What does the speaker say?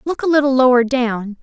Look a little lower down.